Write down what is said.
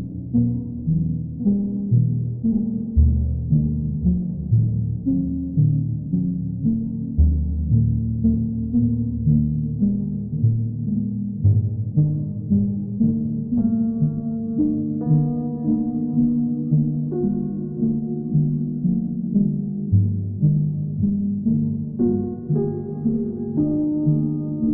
(no speech)